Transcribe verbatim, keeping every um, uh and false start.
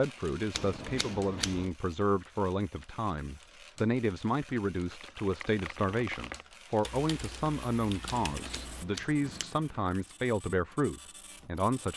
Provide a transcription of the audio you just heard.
breadfruit is thus capable of being preserved for a length of time, the natives might be reduced to a state of starvation, for owing to some unknown cause, the trees sometimes fail to bear fruit, and on such